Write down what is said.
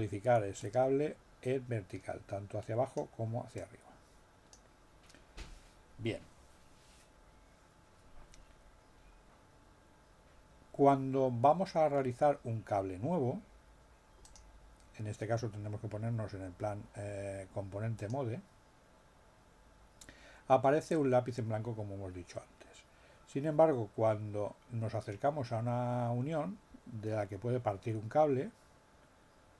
modificar ese cable en vertical, tanto hacia abajo como hacia arriba. Bien. Cuando vamos a realizar un cable nuevo, en este caso tendremos que ponernos en el plan componente mode, aparece un lápiz en blanco como hemos dicho antes. Sin embargo, cuando nos acercamos a una unión de la que puede partir un cable,